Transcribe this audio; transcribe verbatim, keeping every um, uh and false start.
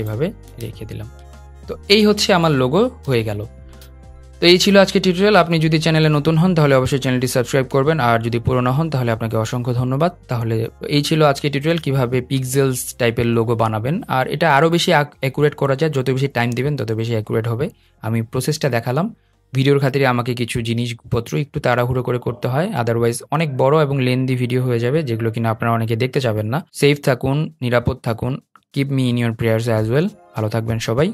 এভাবে রেখে দিলাম। তো এই হচ্ছে আমার লোগো হয়ে গেল। তো এই ছিল আজকে টিউটোরিয়াল। আপনি যদি চ্যানেলে নতুন হন তাহলে অবশ্যই চ্যানেলটি সাবস্ক্রাইব করবেন, আর যদি পুরনো হন তাহলে আপনাকে অসংখ্য ধন্যবাদ। তাহলে এই ছিল আজকে টিউটোরিয়াল কিভাবে পিক্সেলস টাইপের লোগো বানাবেন। আর এটা আরও বেশি অ্যাকুরেট করা যায়, যত বেশি টাইম দিবেন তত বেশি অ্যাকুরেট হবে। আমি প্রসেসটা দেখালাম। ভিডিওর খাতিরে আমাকে কিছু জিনিসপত্র একটু তাড়াহুড়ো করে করতে হয়, আদারওয়াইজ অনেক বড় এবং লেন্দি ভিডিও হয়ে যাবে, যেগুলো কিনা আপনারা অনেকে দেখতে চাবেন না। সেফ থাকুন, নিরাপদ থাকুন। Keep me in your prayers as well. ভালো থাকবেন সবাই।